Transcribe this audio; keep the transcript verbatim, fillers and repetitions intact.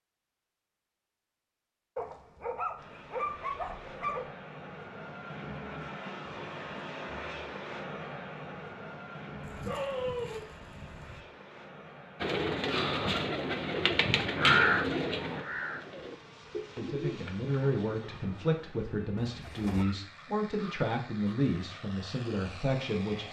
and literary work to conflict with her domestic duties, or to detract in the least from the singular affection which